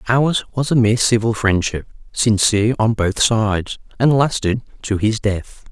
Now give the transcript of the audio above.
Ours was a mere civil friendship, sincere on both sides, and lasted to his death.